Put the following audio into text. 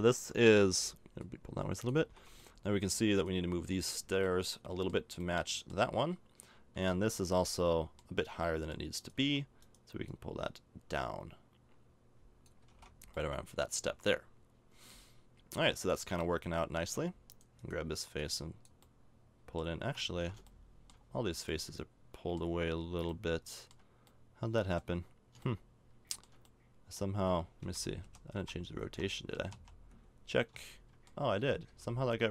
This is going to be pulled that way a little bit. Now we can see that we need to move these stairs a little bit to match that one. And this is also a bit higher than it needs to be, so we can pull that down right around for that step there. Alright, so that's kind of working out nicely. Grab this face and pull it in. Actually, all these faces are pulled away a little bit. How'd that happen? Somehow, let me see. I didn't change the rotation, did I? Check. Oh, I did. Somehow that got